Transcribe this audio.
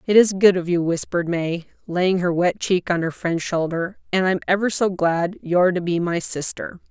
"It is good of you," whispered May, laying her wet cheek on her friend's shoulder, "and I'm ever so glad you're to be my sister."